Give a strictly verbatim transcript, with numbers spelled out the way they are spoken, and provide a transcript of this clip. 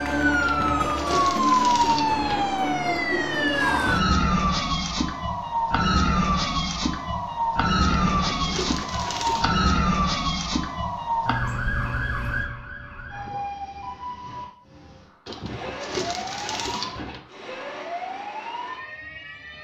(no speech)